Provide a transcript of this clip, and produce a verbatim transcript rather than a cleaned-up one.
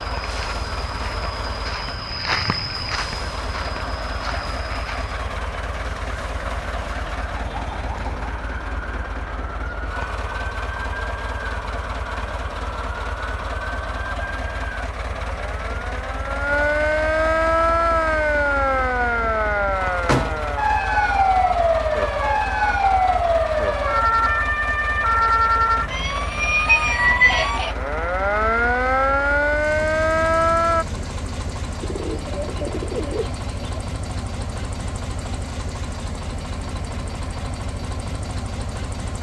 (no speech)